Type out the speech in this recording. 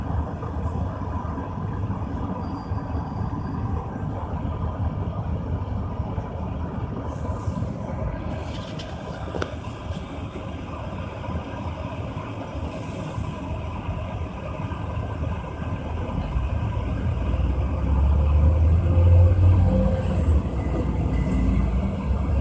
(no speech)